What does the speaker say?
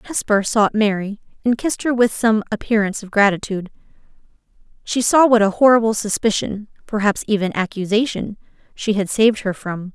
Hesper sought Mary and kissed her with some appearance of gratitude. She saw what a horrible suspicion, perhaps even accusation, she had saved her from.